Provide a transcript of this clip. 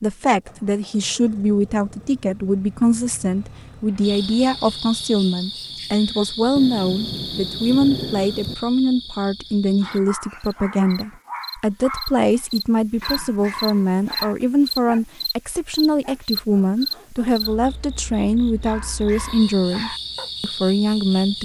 The fact that he should be without a ticket would be consistent with the idea of concealment, and it was well known that women played a prominent part in the nihilistic propaganda. At that place, it might be possible for a man, or even for an exceptionally active woman, to have left the train without serious injury. For a young man